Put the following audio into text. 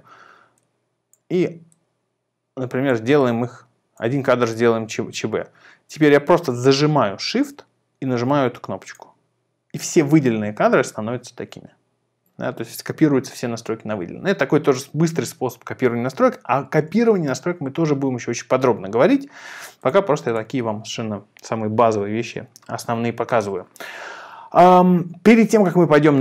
И, например, сделаем их, один кадр сделаем ЧБ. Теперь я просто зажимаю Shift и нажимаю эту кнопочку. И все выделенные кадры становятся такими. Да, то есть скопируются все настройки на выделенные. Это такой тоже быстрый способ копирования настроек. О копировании настроек мы тоже будем еще очень подробно говорить. Пока просто я такие вам совершенно самые базовые вещи, основные показываю. Перед тем, как мы пойдем